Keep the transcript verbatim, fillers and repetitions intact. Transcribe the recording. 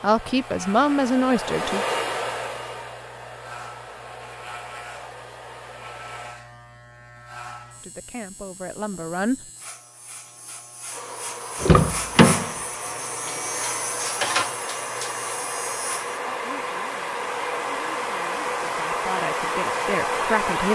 I'll keep as mum as an oyster too. To the camp over at Lumber Run. I thought I could get up there cracking